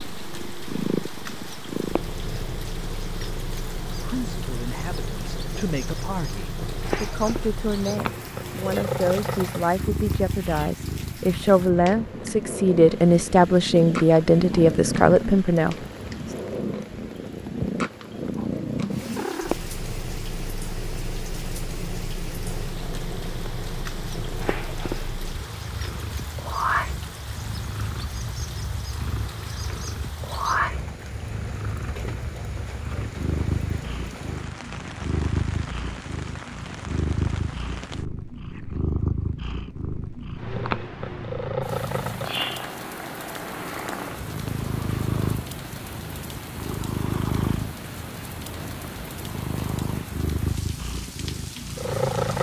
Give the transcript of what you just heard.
Principal inhabitants to make a party. The Comte de Tournai, one of those whose life would be jeopardized if Chauvelin succeeded in establishing the identity of the Scarlet Pimpernel.